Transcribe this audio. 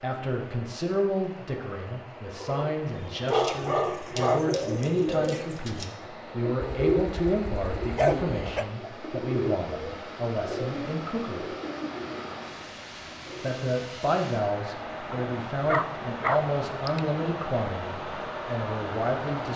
After considerable dickering, with signs and gestures and words many times repeated, we were able to impart the information that we wanted, a lesson in cookery. That the bivalves were to be found in almost unlimited quantity, and were widely